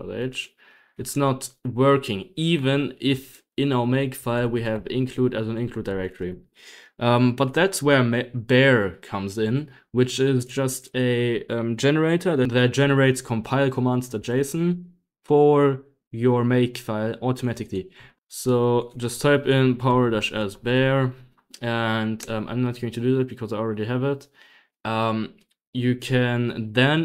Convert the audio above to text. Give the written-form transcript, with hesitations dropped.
it's not working, even if in our makefile we have include as an include directory. But that's where bear comes in, which is just a generator that generates compile commands.json for your makefile automatically. So just type in power-s bear, and I'm not going to do that because I already have it. You can then